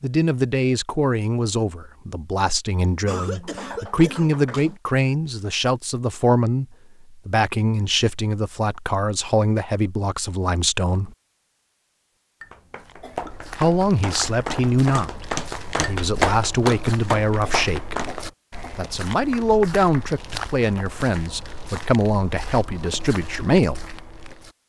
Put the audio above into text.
The din of the day's quarrying was over, the blasting and drilling, the creaking of the great cranes, the shouts of the foreman, the backing and shifting of the flat cars hauling the heavy blocks of limestone. How long he slept he knew not. He was at last awakened by a rough shake. That's a mighty low-down trick to play on your friends who had come along to help you distribute your mail.